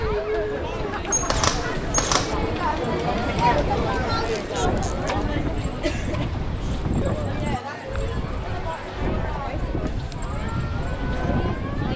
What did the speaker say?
(no speech)